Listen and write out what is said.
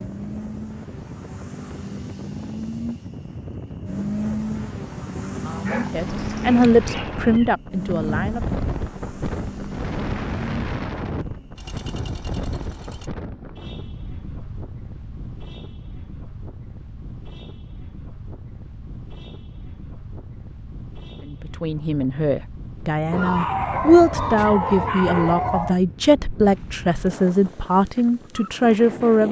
Okay. And her lips primed up into a line of between him and her. Diana, wilt thou give me a lock of thy jet black tresses in parting to treasure forever?